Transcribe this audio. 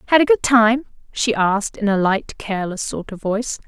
"Had a good time?" she asked in a light, careless sort of voice.